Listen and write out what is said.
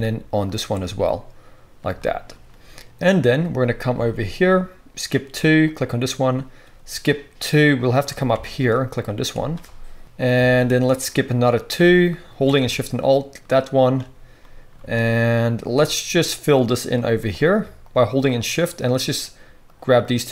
then on this one as well, like that. And then we're going to come over here, skip 2, click on this one, skip 2, we'll have to come up here and click on this one. And then let's skip another 2, holding and Shift and Alt, that one. And let's just fill this in over here by holding and Shift, and let's just grab these